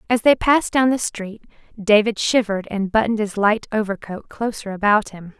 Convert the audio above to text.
As they passed down the street, David shivered and buttoned his light overcoat closer about him.